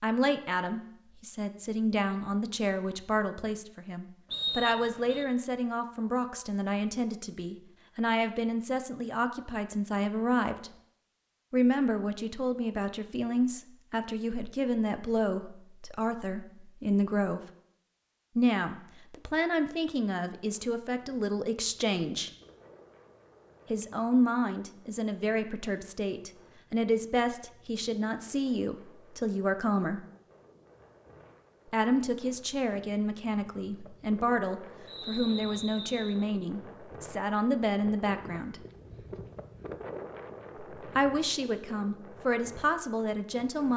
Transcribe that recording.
"I'm late, Adam," he said, sitting down on the chair which Bartle placed for him. "But I was later in setting off from Broxton than I intended to be, and I have been incessantly occupied since I have arrived. Remember what you told me about your feelings after you had given that blow to Arthur in the grove. Now, the plan I'm thinking of is to effect a little exchange. His own mind is in a very perturbed state, and it is best he should not see you till you are calmer." Adam took his chair again mechanically, and Bartle, for whom there was no chair remaining, sat on the bed in the background. "I wish she would come, for it is possible that a gentle